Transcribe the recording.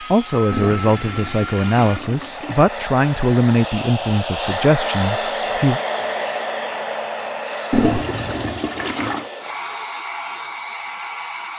Also as a result of the psychoanalysis, but trying to eliminate the influence of suggestion,